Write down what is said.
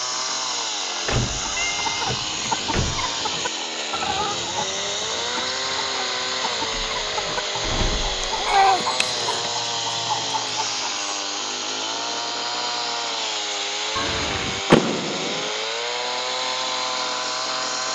(no speech)